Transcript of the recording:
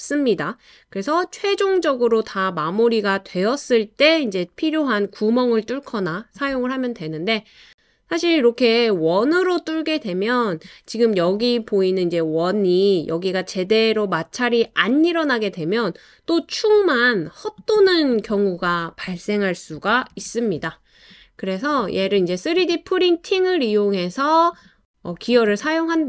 없습니다. 그래서 최종적으로 다 마무리가 되었을 때 이제 필요한 구멍을 뚫거나 사용을 하면 되는데, 사실 이렇게 원으로 뚫게 되면 지금 여기 보이는 이제 원이 여기가 제대로 마찰이 안 일어나게 되면 또 축만 헛도는 경우가 발생할 수가 있습니다. 그래서 얘를 이제 3D 프린팅을 이용해서 기어를 사용한다.